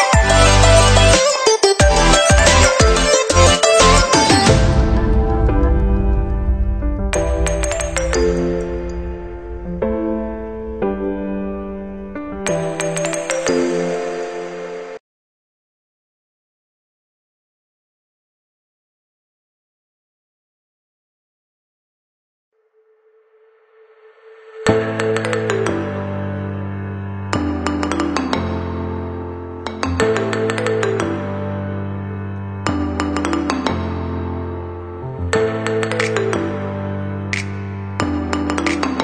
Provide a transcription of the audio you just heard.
(no speech)